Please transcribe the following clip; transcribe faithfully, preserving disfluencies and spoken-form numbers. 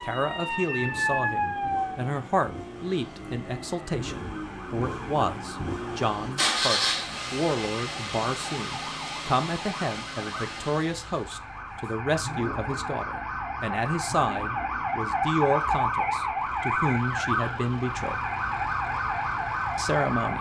Tara of Helium saw him, and her heart leaped in exultation, for it was John Carter, warlord of Barsoom, come at the head of a victorious host to the rescue of his daughter, and at his side was Dior Cantos, to whom she had been betrothed. Ceremony.